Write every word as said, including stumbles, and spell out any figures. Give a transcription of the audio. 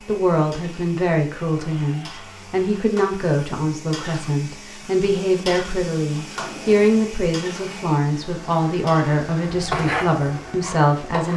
The world had been very cruel to him, and he could not go to Onslow Crescent and behave there prettily, hearing the praises of Florence with all the ardour of a discreet lover, himself as an